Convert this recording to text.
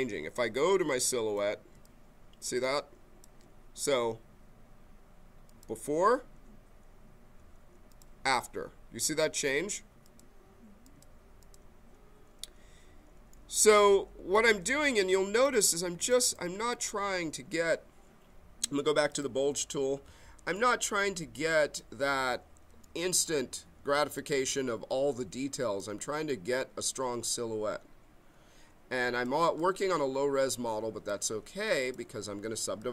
changing. If I go to my silhouette, see that? So before, after. You see that change? So what I'm doing, and you'll notice, is I'm not trying to get, I'm going to go back to the bulge tool. I'm not trying to get that instant gratification of all the details. I'm trying to get a strong silhouette. And I'm working on a low-res model, but that's okay because I'm going to subdivide